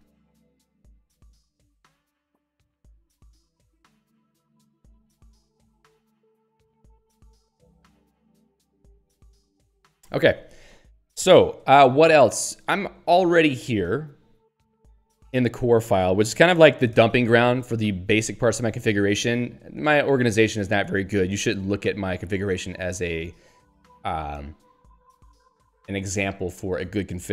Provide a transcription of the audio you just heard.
Okay, so what else? I'm already here in the core file, which is kind of like the dumping ground for the basic parts of my configuration. My organization is not very good. You should look at my configuration as an example for a good config.